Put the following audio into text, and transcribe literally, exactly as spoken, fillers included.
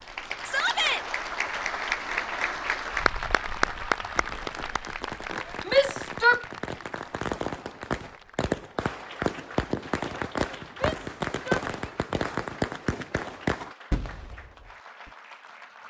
Stop it! Mister Mister